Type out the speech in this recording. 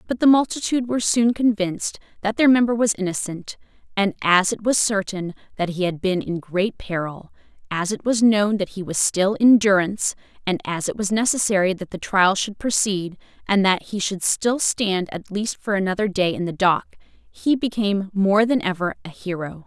But the multitude were soon convinced that their member was innocent, and as it was certain that he had been in great peril, as it was known that he was still in durance, and as it was necessary that the trial should proceed, and that he should still stand at least for another day in the dock, he became more than ever a hero.